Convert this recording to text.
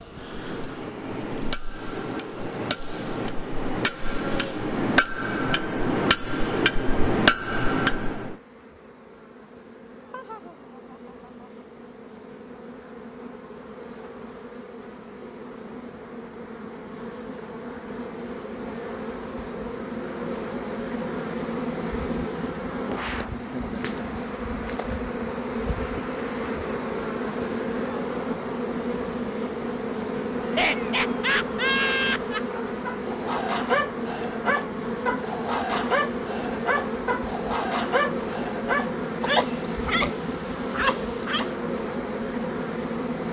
(no speech)